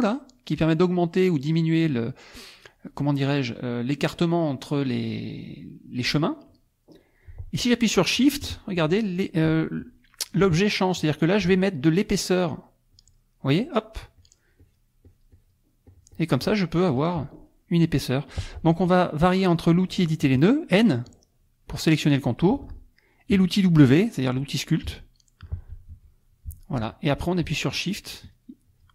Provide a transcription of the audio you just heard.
là, qui permet d'augmenter ou diminuer l'écartement entre les chemins. Et si j'appuie sur Shift, regardez, l'objet change, c'est-à-dire que là, je vais mettre de l'épaisseur. Vous voyez, hop. Et comme ça, je peux avoir une épaisseur. Donc on va varier entre l'outil éditer les nœuds, N, pour sélectionner le contour, et l'outil W, c'est-à-dire l'outil sculpt. Voilà. Et après, on appuie sur Shift.